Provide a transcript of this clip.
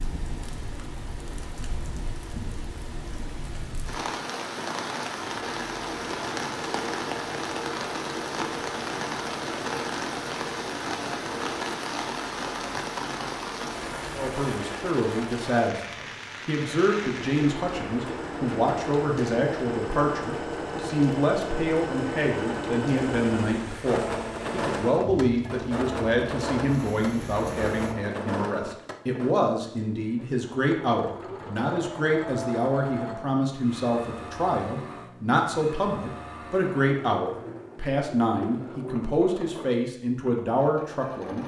Thoroughly dissatisfied. He observed that James Hutchins, who watched over his actual departure, seemed less pale and haggard than he had been the night before. He could well believe that he was glad to see him going without having had him arrested. It was, indeed, his great hour, not as great as the hour he had promised himself at the trial, not so public, but a great hour. Past 9, he composed his face into a dour truculence